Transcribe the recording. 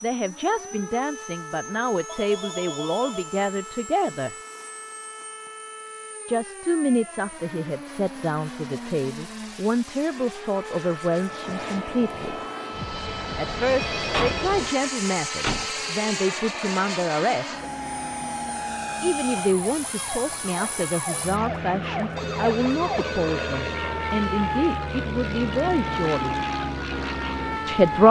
They have just been dancing, but now at table they will all be gathered together. Just 2 minutes after he had sat down to the table, one terrible thought overwhelmed him completely. At first, they tried gentle methods, then they put him under arrest. Even if they want to toss me after the hussar fashion, I will not oppose them, and indeed it would be very jolly. She had